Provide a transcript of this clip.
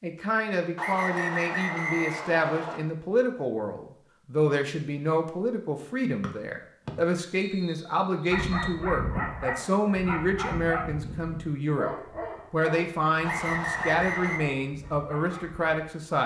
A kind of equality may even be established in the political world, though there should be no political freedom there, of escaping this obligation to work that so many rich Americans come to Europe, where they find some scattered remains of aristocratic society.